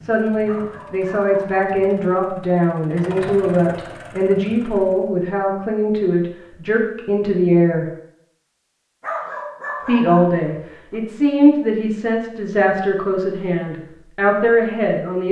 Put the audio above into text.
Suddenly, they saw its back end drop down as into a rut, and the G-pole, with Hal clinging to it, jerk into the air. Feet all day. It seemed that he sensed disaster close at hand, out there ahead on the